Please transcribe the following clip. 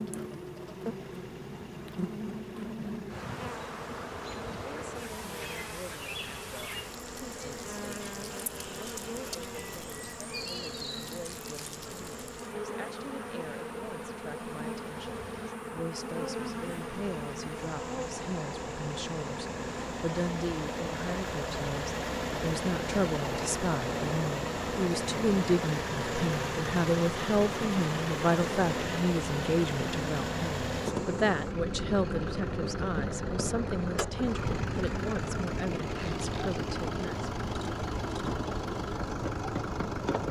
Roy's face was very pale as he dropped his hands behind his shoulders. For Dundee, or Harry knows, there was not trouble in disguise for him. He was too indignant with pain for having withheld from him the vital fact of Nita's engagement to Ralph Hammond. But that which held the detective's eyes was something less tangible, but at once more evident in its superlative